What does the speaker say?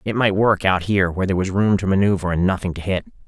It might work out here where there was room to maneuver and nothing to hit.